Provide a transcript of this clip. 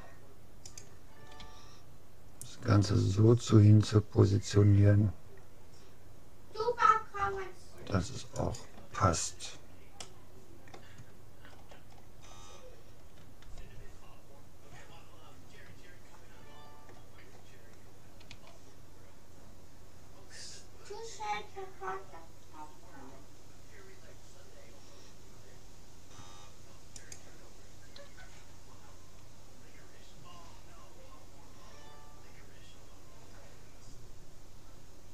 Das Ganze so zu hin zu positionieren, dass es auch passt.